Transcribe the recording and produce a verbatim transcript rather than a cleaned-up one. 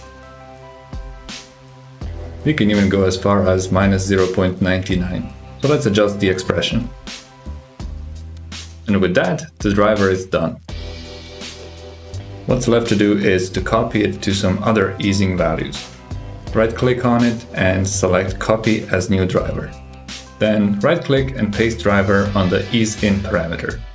We can even go as far as minus zero point nine nine. So let's adjust the expression. And with that, the driver is done. What's left to do is to copy it to some other easing values. Right-click on it and select Copy as New Driver. Then right-click and paste driver on the Ease In parameter.